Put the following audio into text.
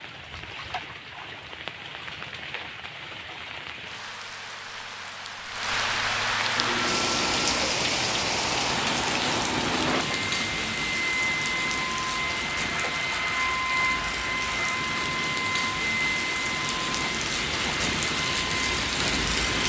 (no speech)